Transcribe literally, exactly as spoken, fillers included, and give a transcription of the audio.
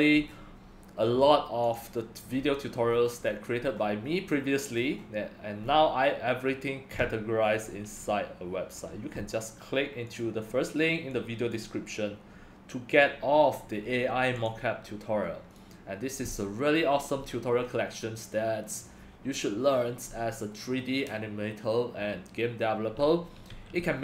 a lot of the video tutorials that created by me previously, and now I everything categorized inside a website. You can just click into the first link in the video description to get off the A I mockup tutorial. And this is a really awesome tutorial collections that you should learn as a three D animator and game developer. It can